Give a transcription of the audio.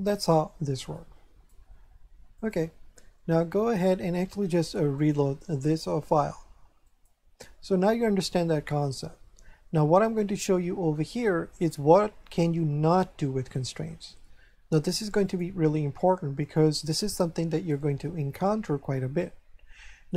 That's how this works. Okay, now go ahead and actually just reload this file. So now you understand that concept. Now what I'm going to show you over here is what can you not do with constraints. Now this is going to be really important because this is something that you're going to encounter quite a bit.